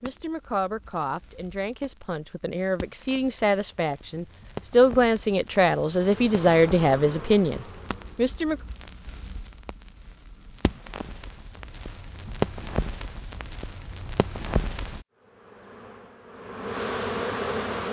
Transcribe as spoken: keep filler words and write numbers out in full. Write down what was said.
Mister Micawber coughed and drank his punch with an air of exceeding satisfaction, still glancing at Traddles as if he desired to have his opinion. Mister Mic...